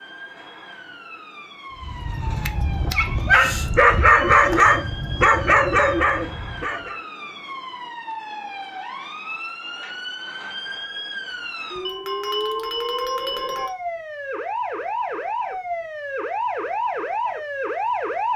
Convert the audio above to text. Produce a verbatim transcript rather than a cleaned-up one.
(no speech)